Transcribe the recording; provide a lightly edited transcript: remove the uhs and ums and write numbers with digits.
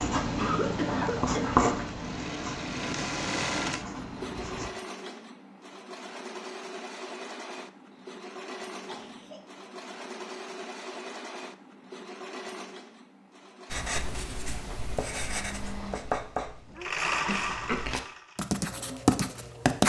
(no speech)